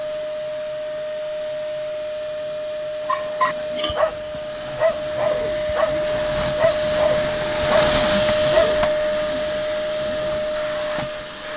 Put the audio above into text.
(no speech)